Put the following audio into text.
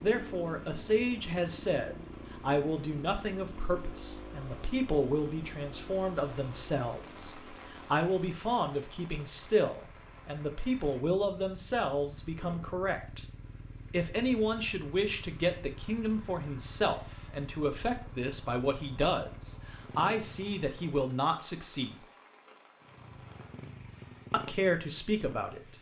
Therefore a sage has said, "I will do nothing of purpose, and the people will be transformed of themselves. I will be fond of keeping still, and the people will of themselves become correct." If any one should wish to get the kingdom for himself, and to effect this by what he does, I see that he will not succeed. I do not care to speak about it.